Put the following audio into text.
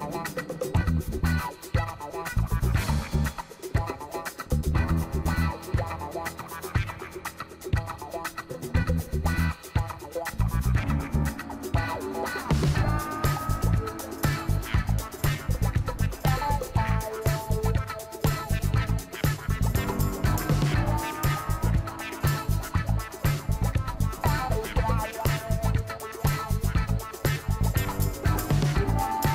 (no speech)